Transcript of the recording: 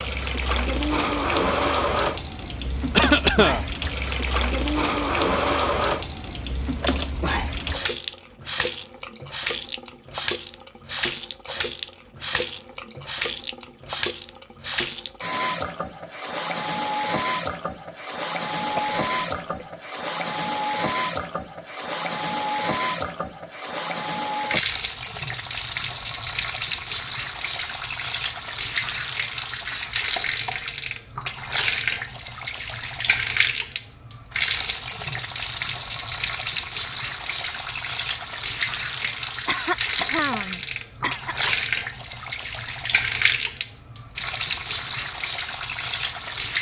(no speech)